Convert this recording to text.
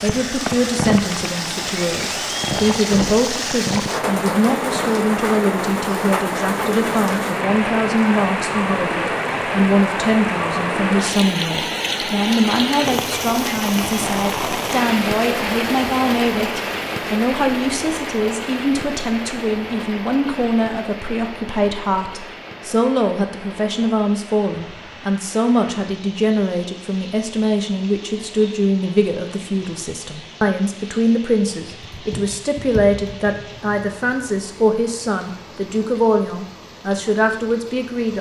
Edward procured a sentence against the Tudors, committed them both to prison, and would not restore them to their liberty till he had exacted a fine of 1,000 marks from Hereford, and one of 10,000 from his son-in-law. Then the man held out strong hands and said, "Dan, boy, I hate my barony of it. I know how useless it is even to attempt to win even one corner of a preoccupied heart." So low had the profession of arms fallen, and so much had it degenerated from the estimation in which it stood during the vigour of the feudal system. Alliance between the princes, it was stipulated that either Francis or his son, the Duke of Orleans, as should afterwards be agreed